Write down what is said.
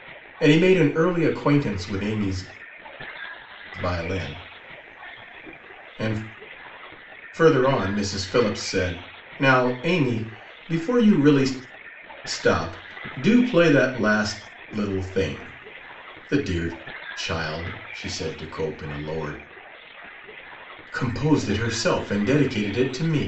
and he made an early acquaintance with Amy's violin. And further on, Mrs. Phillips said, "Now, Amy, before you really stop, do play that last little thing." "The dear child," she said to Cope in a lowered, "composed it herself and dedicated it to me."